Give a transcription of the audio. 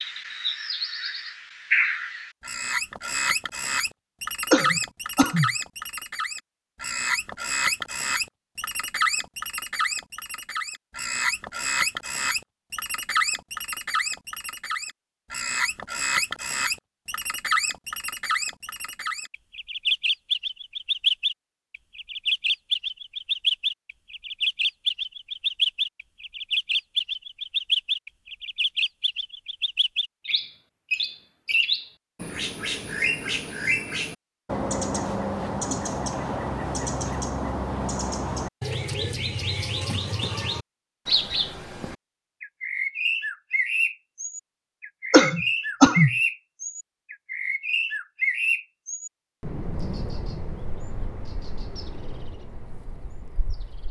(no speech)